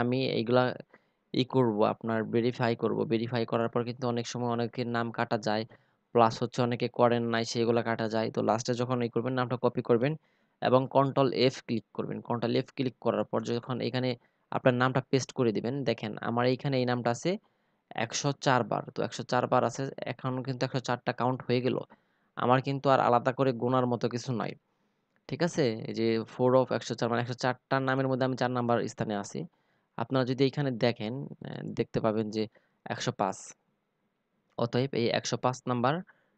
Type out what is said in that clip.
আমি এইগুলা করব, আপনার ভেরিফাই করব। ভেরিফাই করার পর কিন্তু অনেক সময় অনেকের নাম কাটা যায়, প্লাস হচ্ছে অনেকে করেন নাই সেগুলো কাটা যায়। তো লাস্টে যখন করবেন নামটা কপি করবেন এবং কন্ট্রোল এফ ক্লিক করবেন। কন্ট্রোল এফ ক্লিক করার পর যখন এখানে আপনার নামটা পেস্ট করে দিবেন, দেখেন আমার এইখানে এই নামটা আছে 104 বার। তো 104 বার আছে, এখন কিন্তু 104টা কাউন্ট হয়ে গেল। আমার কিন্তু আর আলাদা করে গোনার মতো কিছু নয়, ঠিক আছে। এই যে 4 of 104 মানে 104টার নামের মধ্যে আমি 4 নাম্বার স্থানে আছি। আপনারা যদি এখানে দেখেন দেখতে পাবেন যে 105। অতএব এই 105 নাম্বার